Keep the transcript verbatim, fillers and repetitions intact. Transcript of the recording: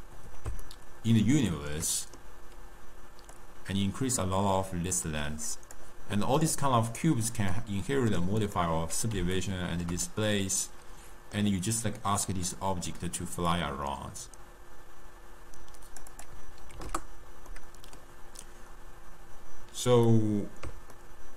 in the universe, and increase a lot of list length. And all these kind of cubes can inherit a modifier of subdivision and displace, and you just like ask this object to fly around. So